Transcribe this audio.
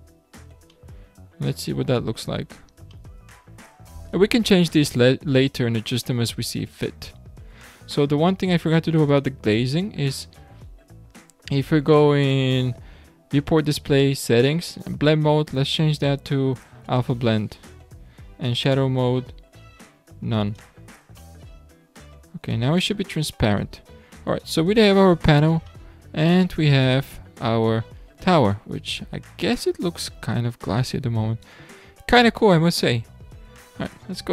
Let's see what that looks like. And we can change these later and adjust them as we see fit. So the one thing I forgot to do about the glazing is if we go in viewport display settings, blend mode, let's change that to alpha blend, and shadow mode, none. Okay, now it should be transparent. Alright, so we have our panel and we have our tower, which I guess it looks kind of glassy at the moment. Kind of cool, I must say. Alright, let's go